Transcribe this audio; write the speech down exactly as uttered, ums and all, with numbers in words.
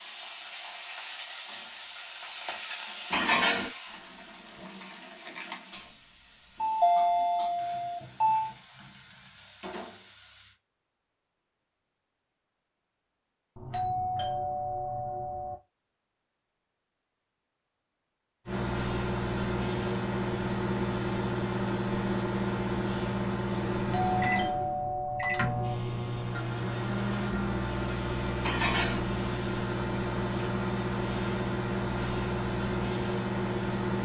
(no speech)